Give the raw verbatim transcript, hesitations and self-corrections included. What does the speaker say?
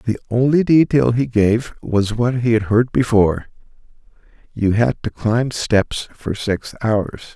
The only detail he gave was what he had heard before. You had to climb steps for six hours.